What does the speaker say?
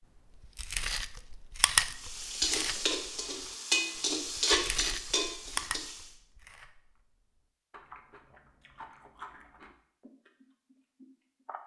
(no speech)